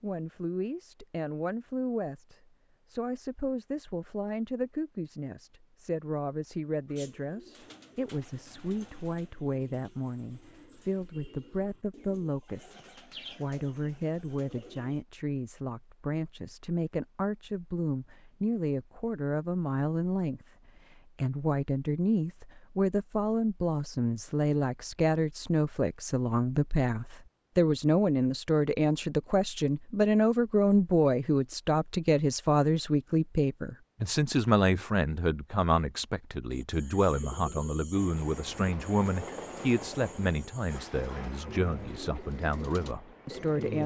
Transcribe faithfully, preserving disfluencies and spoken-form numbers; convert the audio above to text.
One flew east and one flew west, so I suppose this will fly into the cuckoo's nest," said Rob as he read the address. It was a sweet white way that morning, filled with the breath of the locusts. Wide overhead were the giant trees, locked branches to make an arch of bloom nearly a quarter of a mile in length, and white underneath where the fallen blossoms lay like scattered snowflakes along the path. There was no one in the store to answer the question but an overgrown boy who had stopped to get his father's weekly paper. And since his Malay friend had come unexpectedly to dwell in the hut on the lagoon with a strange woman, he had slept many times there in his journeys up and down the river. The store to